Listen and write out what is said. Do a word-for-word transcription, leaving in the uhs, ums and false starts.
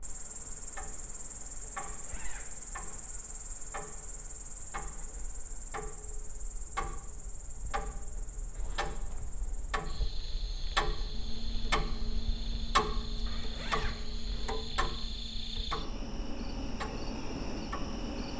(no speech)